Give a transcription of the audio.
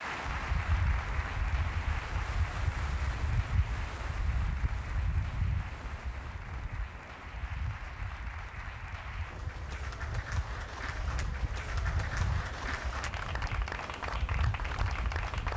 (no speech)